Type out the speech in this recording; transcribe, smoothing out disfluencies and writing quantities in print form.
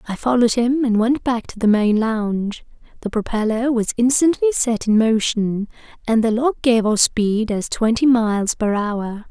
I followed him and went back to the main lounge. The propeller was instantly set in motion, and the log gave our speed as 20 miles per hour.